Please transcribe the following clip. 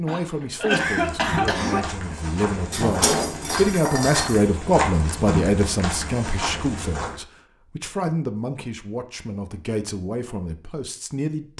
away from his first parents for the age of 11 or 12, getting up a masquerade of goblins by the aid of some scampish schoolfellows, which frightened the monkish watchmen of the gates away from their posts, nearly